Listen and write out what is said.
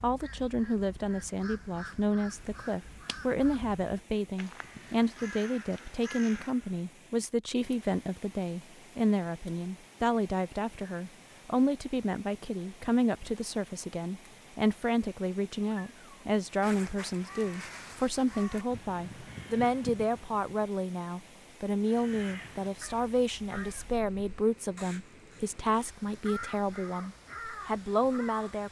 All the children who lived on the sandy bluff known as the Cliff were in the habit of bathing, and the daily dip taken in company was the chief event of the day, in their opinion. Dolly dived after her, only to be met by Kitty coming up to the surface again, and frantically reaching out, as drowning persons do, for something to hold by. The men did their part readily now, but Emil knew that if starvation and despair made brutes of them, his task might be a terrible one. Had blown them out of their